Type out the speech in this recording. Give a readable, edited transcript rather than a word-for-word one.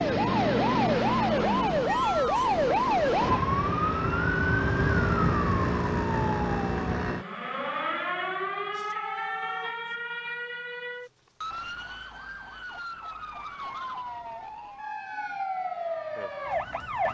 (no speech)